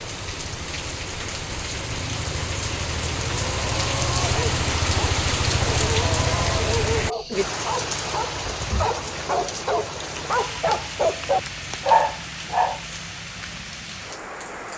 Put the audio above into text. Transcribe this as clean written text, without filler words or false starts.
Gitu.